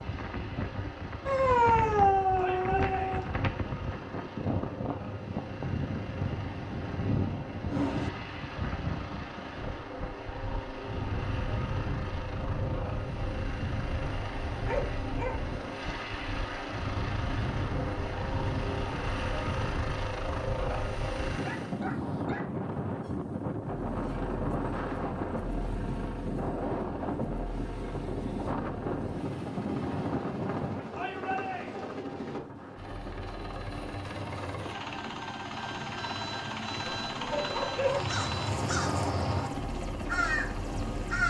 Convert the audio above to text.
(no speech)